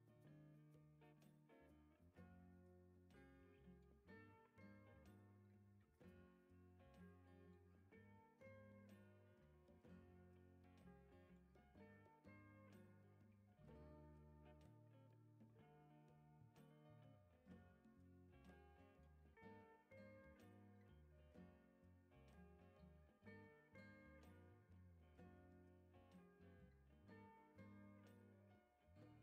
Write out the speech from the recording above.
(no speech)